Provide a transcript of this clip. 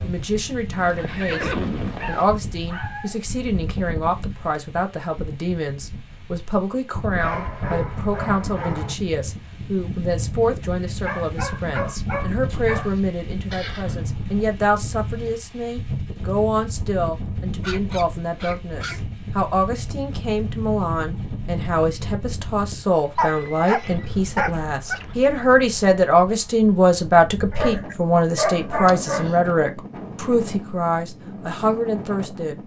The magician retired in haste, and Augustine, who succeeded in carrying off the prize without the help of the demons, was publicly crowned by the proconsul Vindicius, who thenceforth joined the circle of his friends, and her prayers were admitted into thy presence. And yet thou sufferedst me to go on still, and to be involved in that darkness. How Augustine came to Milan, and how his tempest tossed soul found light and peace at last. He had heard, he said, that Augustine was about to compete for one of the state prizes in rhetoric. Truth, he cries, I hungered and thirsted.